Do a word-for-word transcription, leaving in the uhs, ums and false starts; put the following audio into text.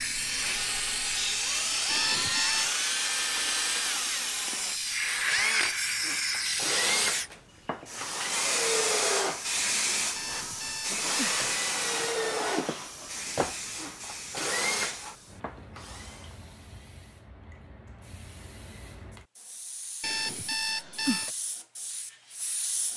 (no speech)